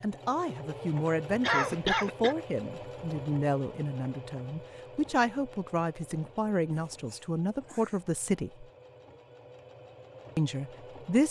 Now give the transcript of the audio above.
And I have a few more adventures in petto for him, ended Nello in an undertone, which I hope will drive his inquiring nostrils to another quarter of the city. Stranger, this